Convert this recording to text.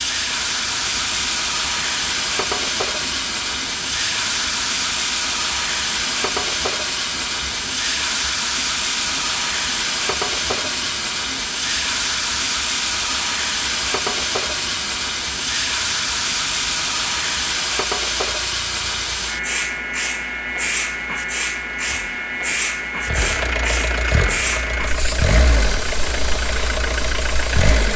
(no speech)